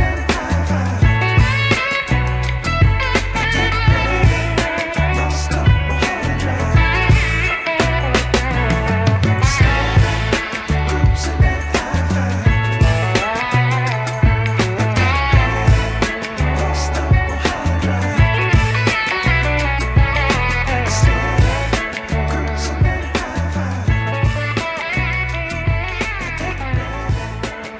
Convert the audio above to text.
(no speech)